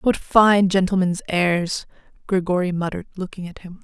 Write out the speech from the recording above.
"What fine gentlemen's airs," Grigori muttered, looking at him.